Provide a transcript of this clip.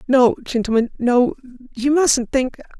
No, gentlemen, no, you mustn't think...